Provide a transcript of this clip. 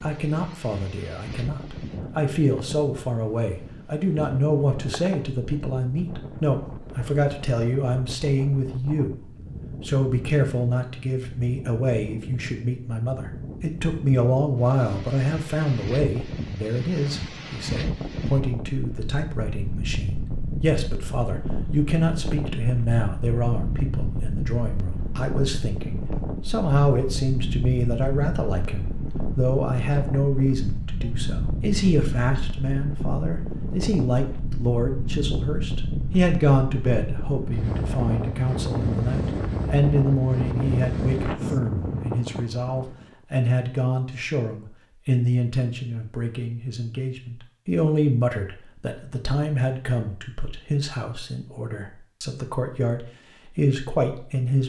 I cannot, Father dear, I cannot. I feel so far away. I do not know what to say to the people I meet. No, I forgot to tell you, I'm staying with you. So be careful not to give me away if you should meet my mother. It took me a long while, but I have found the way. There it is, he said, pointing to the typewriting machine. Yes, but Father, you cannot speak to him now. There are people in the drawing room. I was thinking. Somehow it seems to me that I rather like him, though I have no reason to do so. Is he a fast man, Father? Is he like Lord Chislehurst? He had gone to bed, hoping to find counsel in the night, and in the morning he had wakened firm in his resolve, and had gone to Shoreham in the intention of breaking his engagement. He only muttered that the time had come to put his house in order. So the courtyard is quite in his